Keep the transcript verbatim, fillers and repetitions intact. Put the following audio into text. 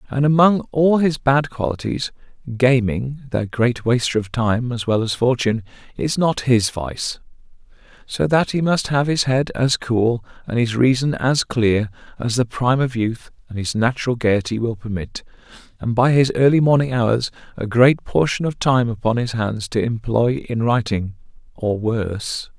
And among all his bad qualities, gaming, that great waster of time as well as fortune, is not his vice. So that he must have his head as cool and his reason as clear as the prime of youth and his natural gaiety will permit, and by his early morning hours a great portion of time upon his hands to employ in writing, or worse.